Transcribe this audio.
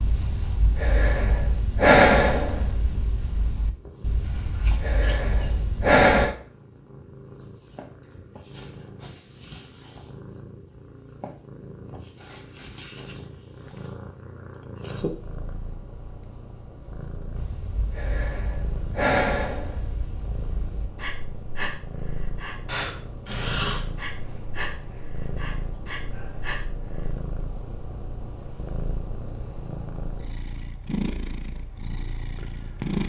So.